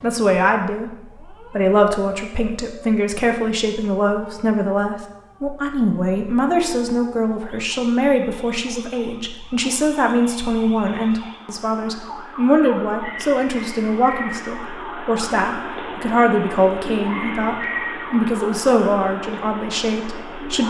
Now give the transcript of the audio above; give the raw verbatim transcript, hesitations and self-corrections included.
That's the way I'd do. But I love to watch her pink-tipped fingers carefully shaping the loaves, nevertheless. Well, anyway, Mother says no girl of hers shall marry before she's of age, and she says that means twenty-one, and his father's wondered why so interesting a walking stick, or staff, it could hardly be called a cane, he thought, and because it was so large and oddly shaped, should be